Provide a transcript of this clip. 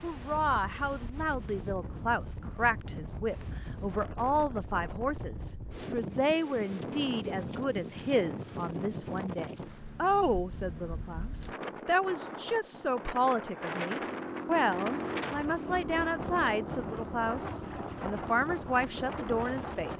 Hurrah! How loudly little Klaus cracked his whip over all the 5 horses, for they were indeed as good as his on this one day. "Oh," said little Klaus, "that was just so politic of me." "Well, I must lie down outside," said little Klaus, and the farmer's wife shut the door in his face.